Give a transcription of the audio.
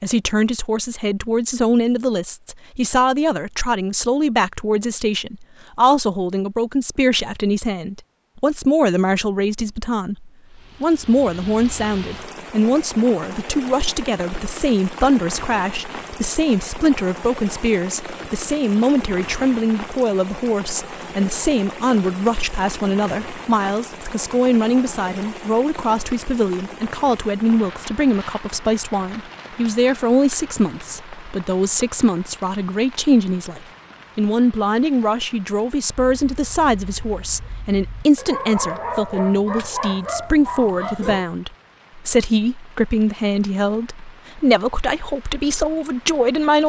As he turned his horse's head towards his own end of the lists, he saw the other trotting slowly back towards his station, also holding a broken spear shaft in his hand. Once more the Marshal raised his baton. Once more the horn sounded, and once more the two rushed together with the same thunderous crash, the same splinter of broken spears, the same momentary trembling recoil of the horse, and the same onward rush past one another. Myles, with Gascoyne running beside him, rode across to his pavilion and called to Edmund Wilkes to bring him a cup of spiced wine. He was there for only 6 months, but those 6 months wrought a great change in his life. In one blinding rush he drove his spurs into the sides of his horse, and in instant answer felt the noble steed spring forward with a bound. Said he, gripping the hand he held, "Never could I hope to be so overjoyed in mine